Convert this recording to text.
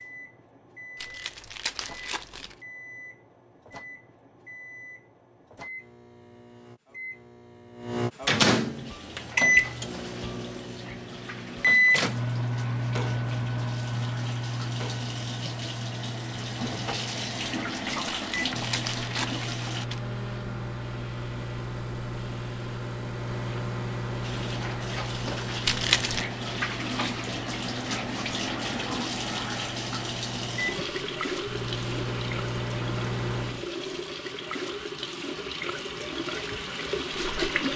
(no speech)